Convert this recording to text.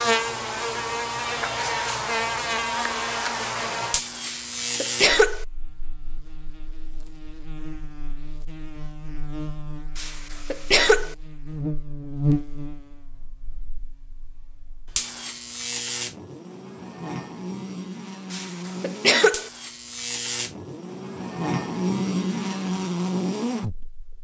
(no speech)